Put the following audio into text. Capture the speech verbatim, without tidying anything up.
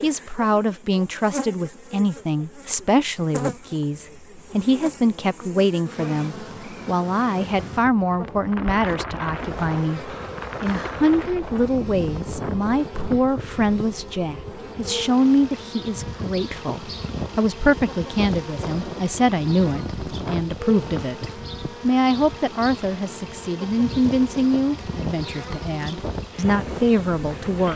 He's proud of being trusted with anything, especially with keys, and he has been kept waiting for them, while I had far more important matters to occupy me. In a hundred little ways, my poor friendless Jack has shown me that he is grateful. I was perfectly candid with him. I said I knew it, and approved of it. "May I hope that Arthur has succeeded in convincing you?" I ventured to add. "He's not favorable to work.